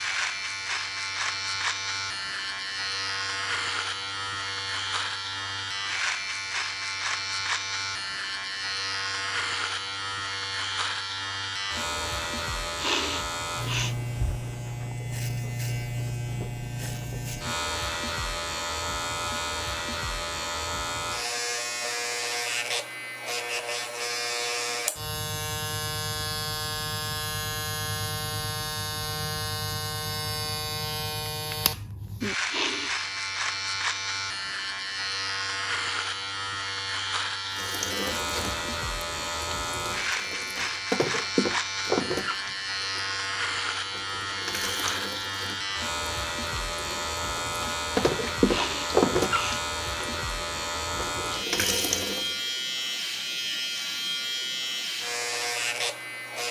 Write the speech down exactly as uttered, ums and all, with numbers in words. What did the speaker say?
(no speech)